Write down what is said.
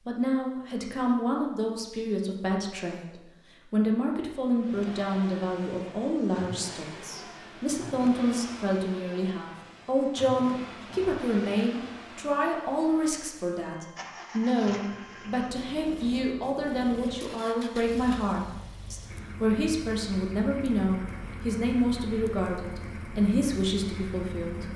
But now had come one of those periods of bad trade, when the market falling broke down the value of all large stocks. Mr. Thornton's fell to nearly half. "Oh, John, keep up your name. Try all risks for that." "No, but to have you other than what you are will break my heart." Where his person would never be known, his name was to be regarded, and his wishes to be fulfilled.